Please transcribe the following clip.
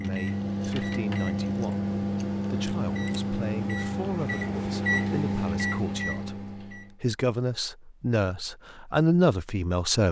May 1591, the child was playing with 4 other boys in the palace courtyard. His governess, nurse, and another female servant